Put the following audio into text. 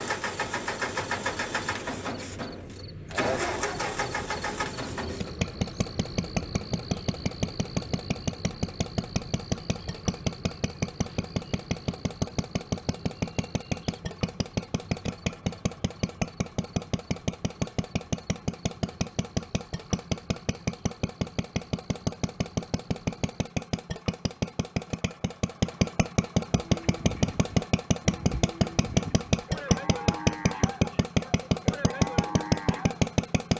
(no speech)